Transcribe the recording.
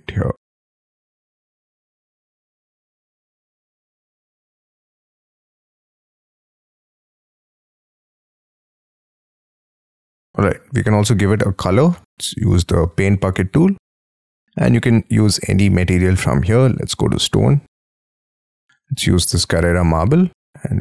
ठेव. Alright, we can also give it a color. Let's use the paint bucket tool, and you can use any material from here. Let's go to stone. Let's use this Carrara marble and